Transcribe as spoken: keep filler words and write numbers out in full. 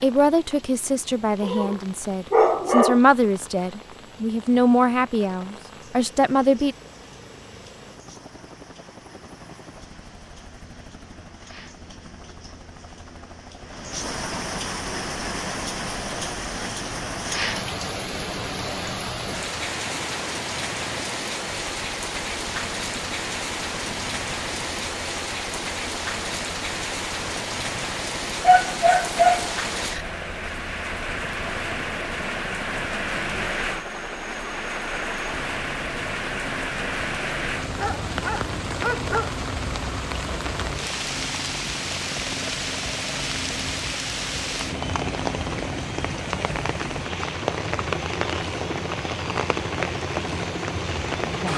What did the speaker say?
A brother took his sister by the hand and said, "Since our mother is dead, we have no more happy hours. Our stepmother beat..."